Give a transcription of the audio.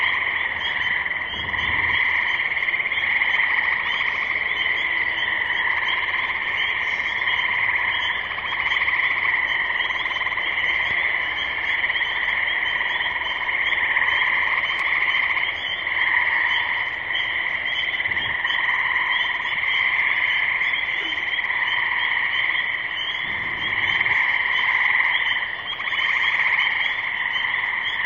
(no speech)